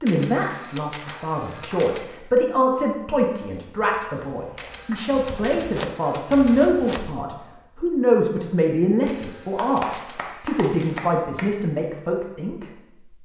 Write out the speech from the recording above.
To win that, laughed his father for joy, but the aunt said, "Doity, and drat the boy! He shall play," said the father, "some noble part. Who knows but it may be in letters or art? 'Tis a dignified business to make folk think."